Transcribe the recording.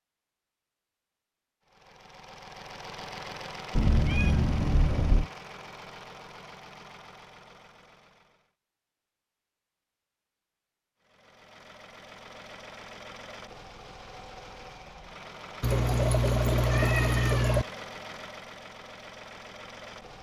(no speech)